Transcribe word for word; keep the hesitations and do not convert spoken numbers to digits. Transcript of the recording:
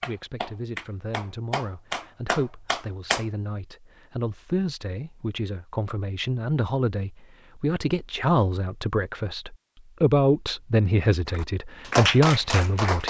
We expect a visit from them tomorrow and hope they will stay the night. And on Thursday, which is a confirmation and a holiday, we are to get Charles out to breakfast. About... Then he hesitated, and she asked him of what